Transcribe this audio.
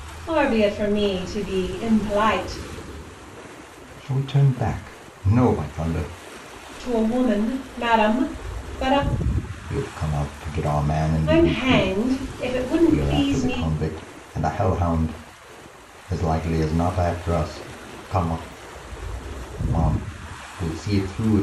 Far be it from me to be impolite. Shall we turn back? No, by thunder. To a woman, madam, but We've come out to get our man and I'm hanged if it wouldn't please me. Convict and a hellhound. As likely as not after us. Come on. Come on. We'll see it through.